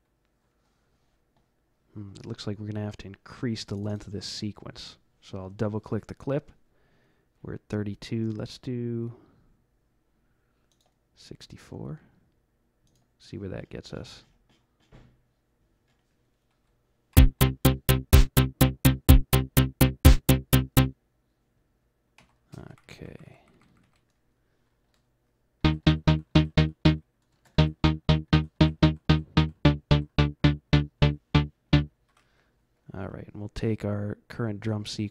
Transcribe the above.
It looks like we're going to have to increase the length of this sequence. So I'll double click the clip. We're at 32. Let's do 64. See where that gets us. Okay. All right, and we'll take our current drum sequence